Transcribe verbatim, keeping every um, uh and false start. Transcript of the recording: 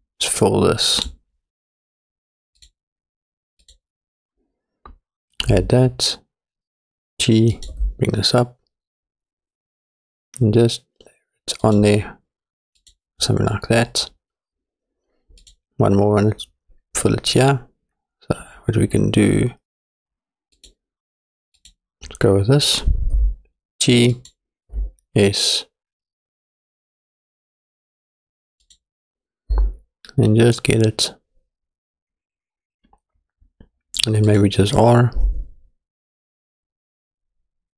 Let's fill this. Add that. G, bring this up. And just it's on there. Something like that. One more and let's fill it here. So what we can do, let's go with this. G, S. And just get it. And then maybe just R.